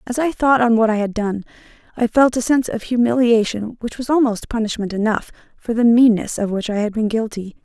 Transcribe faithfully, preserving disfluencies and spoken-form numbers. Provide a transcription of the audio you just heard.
As I thought on what I had done, I felt a sense of humiliation which was almost punishment enough for the meanness of which I had been guilty.